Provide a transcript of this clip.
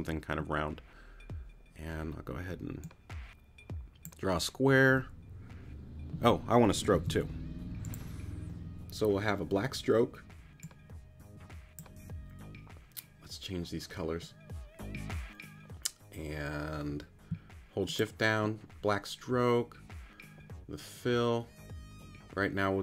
something kind of round. And I'll go ahead and draw a square. Oh, I want a stroke too. So we'll have a black stroke. Let's change these colors. And hold shift down, black stroke, the fill. Right now we'll